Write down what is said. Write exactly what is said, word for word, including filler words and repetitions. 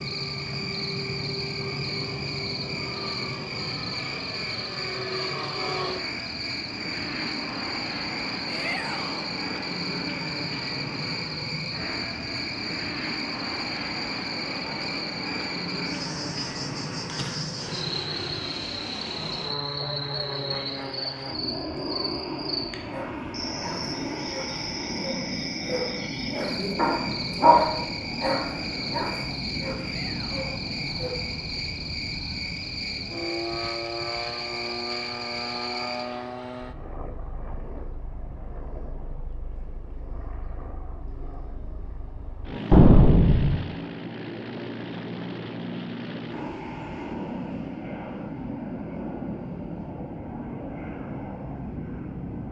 (no speech)